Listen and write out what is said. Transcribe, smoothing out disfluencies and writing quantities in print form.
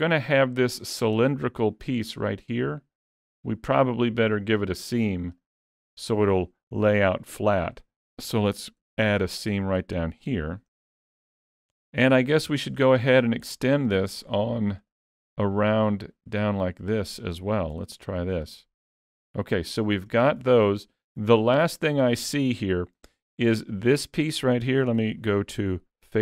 going to have this cylindrical piece right here. We probably better give it a seam so it'll lay out flat. So let's add a seam right down here. And I guess we should go ahead and extend this on around down like this as well. Let's try this. Okay, so we've got those. The last thing I see here is this piece right here. Let me go to